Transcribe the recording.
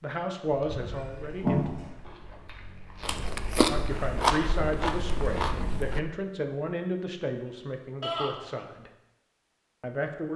The house was, as already occupied 3 sides of the square, the entrance and one end of the stables making the 4th side. I've afterwards